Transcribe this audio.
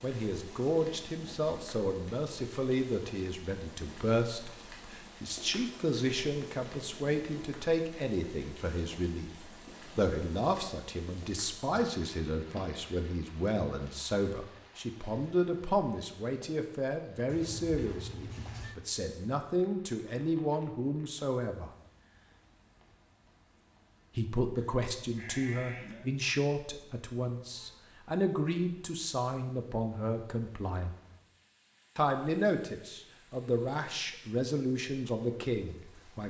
when he has gorged himself so unmercifully that he is ready to burst, his chief physician can persuade him to take anything for his relief, though he laughs at him and despises his advice when he is well and sober. She pondered upon this weighty affair very seriously, but said nothing to any one whomsoever. He put the question to her, in short, at once, and agreed to sign upon her compliance. Timely notice of the rash resolutions of the king, by